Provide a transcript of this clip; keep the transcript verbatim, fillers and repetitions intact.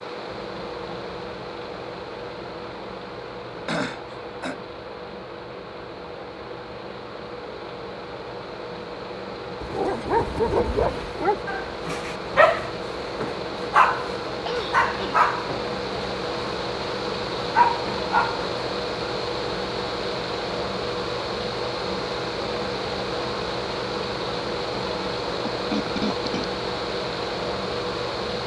(no speech)